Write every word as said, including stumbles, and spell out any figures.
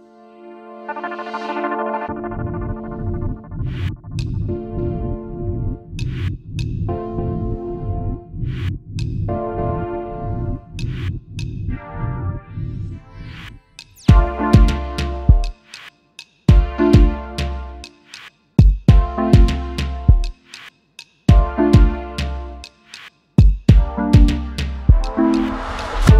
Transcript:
(no speech)